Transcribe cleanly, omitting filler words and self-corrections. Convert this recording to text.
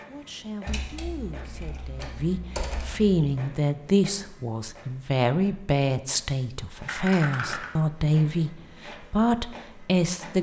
"What shall we do?" said Davy, feeling that this was a very bad state of affairs, thought Davy. But as the